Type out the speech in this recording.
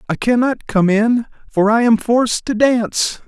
I cannot come in, for I am forced to dance."